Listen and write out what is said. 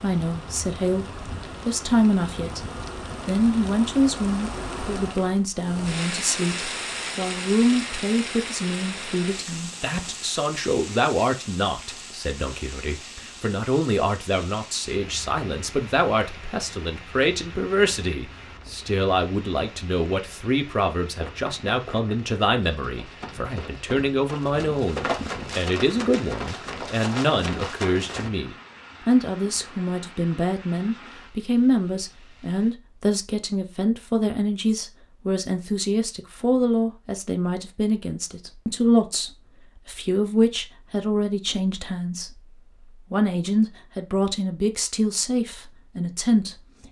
"I know," said Hale. "There's time enough yet." Then he went to his room, pulled the blinds down and went to sleep, while Rumour played with his mane through the town. "That, Sancho, thou art not," said Don Quixote, "for not only art thou not sage Silence, but thou art pestilent prate and perversity. Still, I would like to know what 3 proverbs have just now come into thy memory, for I have been turning over mine own, and it is a good one, and none occurs to me." And others who might have been bad men became members, and, thus getting a vent for their energies, were as enthusiastic for the law as they might have been against it, into lots, a few of which had already changed hands. One agent had brought in a big steel safe and a tent,